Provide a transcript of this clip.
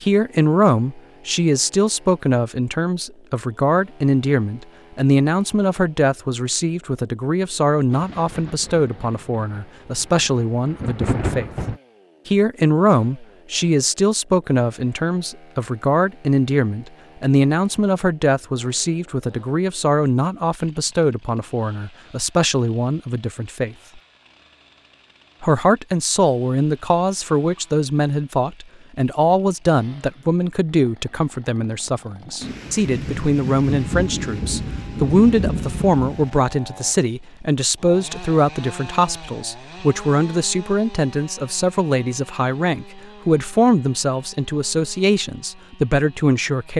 Here in Rome, she is still spoken of in terms of regard and endearment, and the announcement of her death was received with a degree of sorrow not often bestowed upon a foreigner, especially one of a different faith. Here in Rome, she is still spoken of in terms of regard and endearment, and the announcement of her death was received with a degree of sorrow not often bestowed upon a foreigner, especially one of a different faith. Her heart and soul were in the cause for which those men had fought, and all was done that woman could do to comfort them in their sufferings. Seated between the Roman and French troops, the wounded of the former were brought into the city and disposed throughout the different hospitals, which were under the superintendence of several ladies of high rank, who had formed themselves into associations, the better to ensure care.